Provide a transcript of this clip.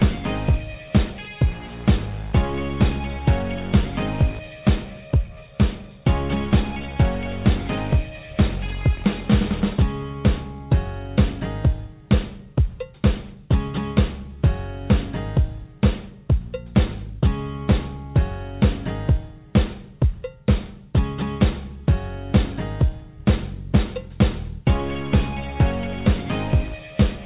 (no speech)